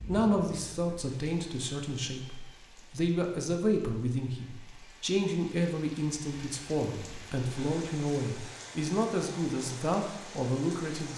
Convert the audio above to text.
None of these thoughts attained to certain shape. They were as a vapor within him, changing every instant its form and floating away. Is not as good as that of a lucrative